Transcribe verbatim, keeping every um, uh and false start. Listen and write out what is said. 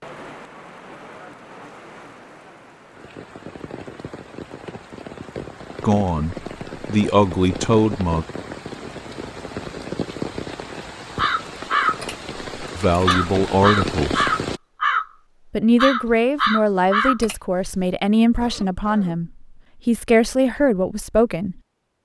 Gone, the ugly toad mug. Valuable articles. But neither grave nor lively discourse made any impression upon him. He scarcely heard what was spoken.